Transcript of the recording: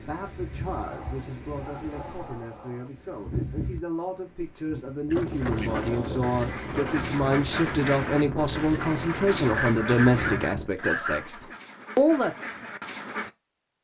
Perhaps a child which is brought up in a cotton nursery on the phone sees a lot of pictures of the new human body and so gets its mind shifted off any possible concentration upon the domestic aspect of sex. All that